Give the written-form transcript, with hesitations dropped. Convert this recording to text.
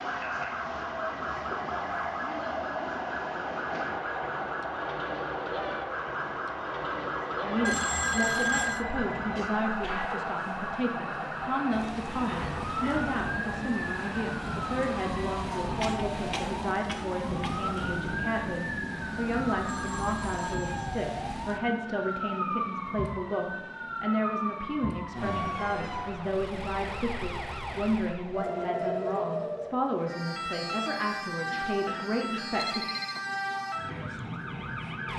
Lieutenant supposed we desired orders to stop and partake of. Upon thus departing, no doubt with a similar idea. The third head belonged to a formidable prince that had died before it had attained the age of cathood. Her young life had been knocked out of her with a stick. Her head still retained the kitten's playful look, and there was an appealing expression about it, as though it had died quickly, wondering in what it had done wrong. Its followers in this place ever afterwards paid great respect to